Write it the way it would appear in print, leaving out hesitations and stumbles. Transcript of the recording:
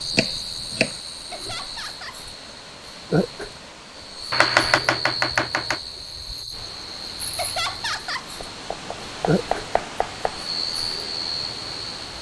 (no speech)